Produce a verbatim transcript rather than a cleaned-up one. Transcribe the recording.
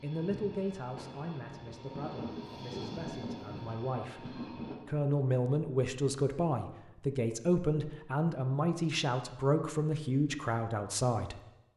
In the little gatehouse I met Mister Bradley, Missus Bessett and my wife. Colonel Milman wished us goodbye. The gate opened and a mighty shout broke from the huge crowd outside.